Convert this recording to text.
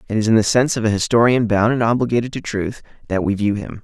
It is in the sense of a historian bound and obligated to truth that we view him.